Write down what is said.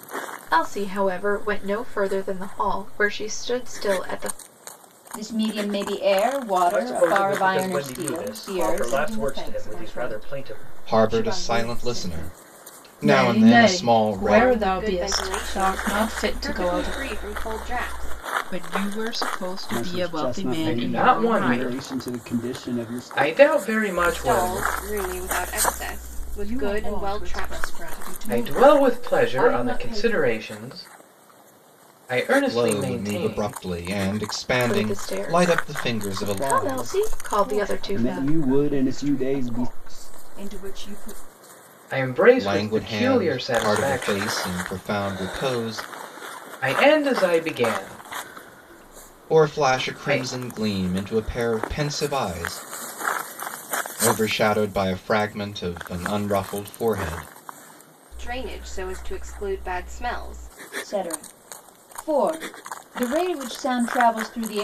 Elsie, however, went no further than the hall, where she stood still at the... This medium may be air, water, a bar of iron or steel. Her last words to him were these rather plaintive. Harbored a silent listener. Now and then a small where thou beest, thou art not fit to go out free from cold draughts. But you were supposed to be a wealthy man in your own right. I doubt very much whether roomy without excess, with good and well-trapped. I dwell with pleasure on the considerations. I earnestly maintain. Move abruptly and, expanding, light up the fingers of a Come, Elsie, called the other two. You would in a few days be... Into which you put... I embrace with peculiar satisfaction. Face in profound repose. I end as I began. Or flash a crimson gleam into a pair of pensive eyes, overshadowed by a fragment of an unruffled forehead. Drainage so as to exclude bad smells, etc. 4. The rate at which sound travels through the